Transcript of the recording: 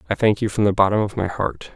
I thank you from the bottom of my heart.